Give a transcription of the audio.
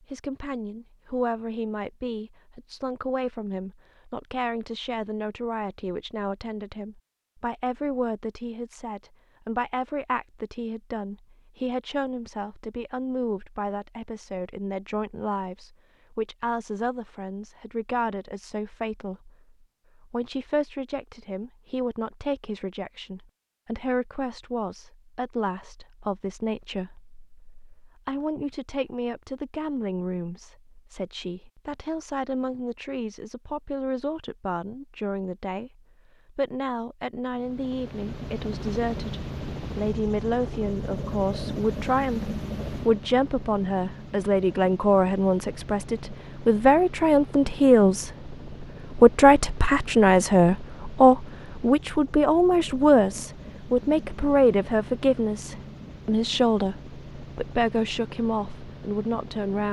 His companion, whoever he might be, had slunk away from him, not caring to share the notoriety which now attended him. By every word that he had said, and by every act that he had done, he had shown himself to be unmoved by that episode in their joint lives, which Alice's other friends had regarded as so fatal. When she first rejected him, he would not take his rejection, and her request was, at last, of this nature. "I want you to take me up to the gambling rooms," said she. "That hillside among the trees is a popular resort at Baden during the day, but now, at 9 in the evening, it was deserted. Lady Midlothian, of course, would triumph, would jump upon her, as Lady Glencora had once expressed it, with very triumphant heels, would try to patronize her, or, which would be almost worse, would make a parade of her forgiveness on his shoulder." But Burgo shook him off, and would not turn round.